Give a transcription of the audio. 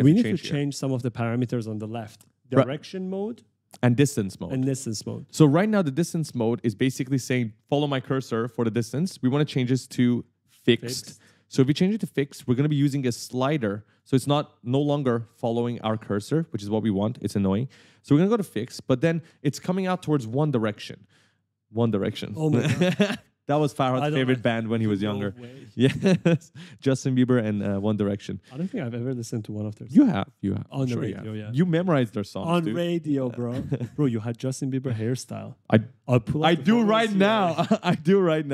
We need to change some of the parameters on the left. Direction mode. And distance mode. So right now, the distance mode is basically saying, follow my cursor for the distance. We want to change this to fixed. So if we change it to fixed, we're going to be using a slider. So it's no longer following our cursor, which is what we want. It's annoying. So we're going to go to fixed, but then it's coming out towards one direction. One Direction. Oh my God. That was Farhad's favorite band when he was younger. Yes, Justin Bieber and One Direction. I don't think I've ever listened to one of their songs. You have. On the radio, yeah. You memorized their songs, on radio, bro. Bro, you had Justin Bieber hairstyle. I do right now. I do right now.